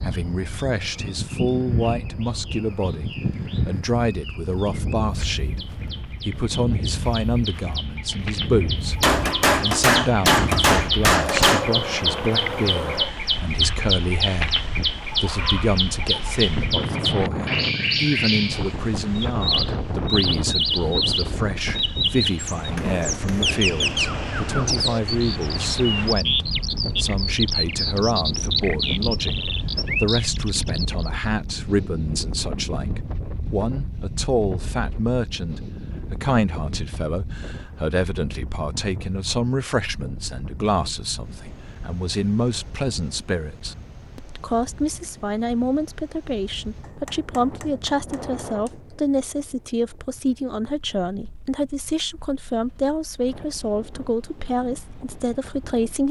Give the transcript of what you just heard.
having refreshed his full white muscular body and dried it with a rough bath sheet, he put on his fine undergarments and his boots and sat down before the glass to brush his black beard and his curly hair that had begun to get thin above the forehead. Even into the prison yard the breeze had brought the fresh, vivifying air from the fields. The 25 roubles soon went. Some she paid to her aunt for board and lodging. The rest was spent on a hat, ribbons and such like. One, a tall, fat merchant, a kind-hearted fellow, had evidently partaken of some refreshments and a glass of something, and was in most pleasant spirits. It caused Mrs. Weiner a moment's perturbation, but she promptly adjusted herself to the necessity of proceeding on her journey, and her decision confirmed Darrow's vague resolve to go to Paris instead of retracing